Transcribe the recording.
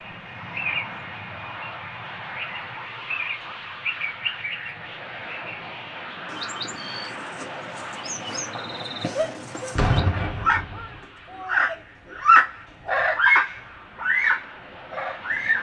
(no speech)